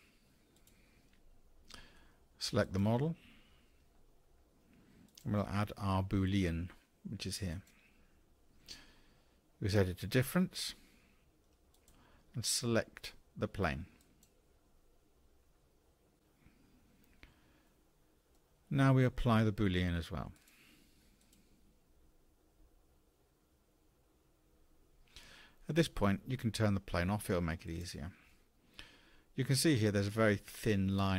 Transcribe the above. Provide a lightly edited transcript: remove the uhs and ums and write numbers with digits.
Select the model, and we'll add our Boolean, which is here. We set it to difference and select the plane. Now we apply the Boolean as well. At this point you can turn the plane off, it'll make it easier. You can see here there's a very thin line